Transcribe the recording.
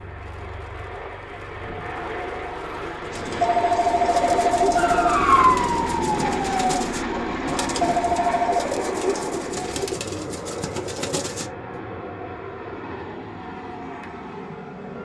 (no speech)